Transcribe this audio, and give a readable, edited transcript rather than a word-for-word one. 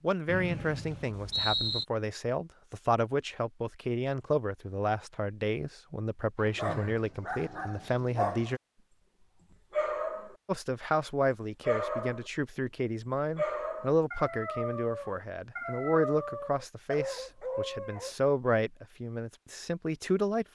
One very interesting thing was to happen before they sailed, the thought of which helped both Katie and Clover through the last hard days, when the preparations were nearly complete and the family had leisure. A host of housewifely cares began to troop through Katie's mind, and a little pucker came into her forehead, and a worried look across the face, which had been so bright a few minutes, simply too delightful.